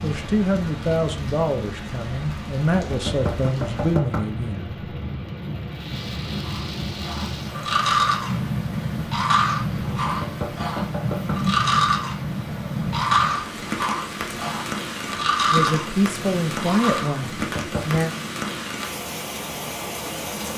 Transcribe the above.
There's $200,000 coming, and that will set things booming again. It was a peaceful and quiet one. Yeah.